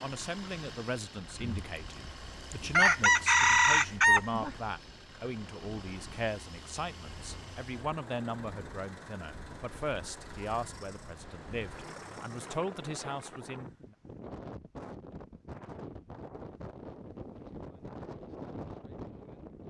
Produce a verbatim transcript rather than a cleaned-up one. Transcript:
On assembling at the residence indicated, the chinovniks took occasion to remark that, owing to all these cares and excitements, every one of their number had grown thinner. But first, he asked where the president lived, and was told that his house was in...